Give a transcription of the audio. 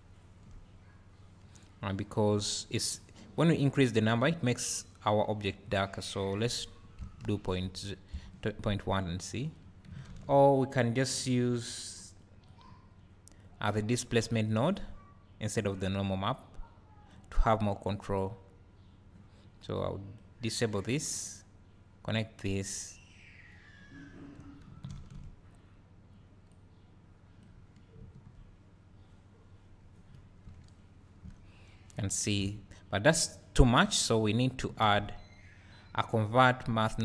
because it's when we increase the number, it makes our object darker. So let's do 0.1 and see. Or we can just use the displacement node instead of the normal map to have more control. So I'll disable this, connect this, and see, but that's too much, so we need to add a convert math